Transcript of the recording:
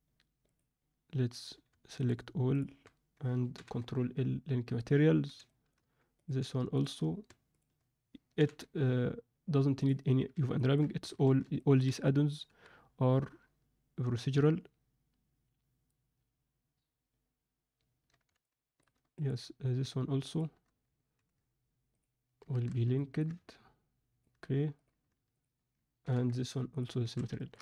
let's select all and Control L, link materials. This one also, it doesn't need any UV unwrapping. It's all these add-ons are procedural. Yes, this one also will be linked. Okay, and this one also the same material.